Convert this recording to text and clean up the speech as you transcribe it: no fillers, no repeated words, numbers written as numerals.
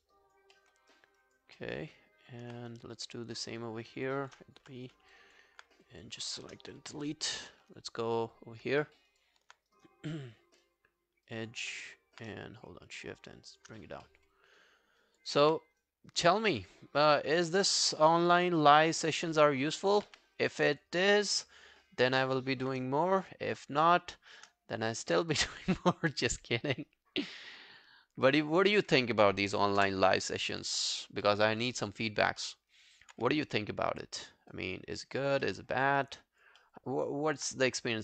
Okay, and let's do the same over here at B, and just select and delete. Let's go over here, edge, and hold on, shift and bring it down. So tell me, is this online live sessions are useful? If it is, then I will be doing more. If not, then I still be doing more. Just kidding. But what do you think about these online live sessions? Because I need some feedbacks. What do you think about it? I mean, is it good? Is it bad? What's the experience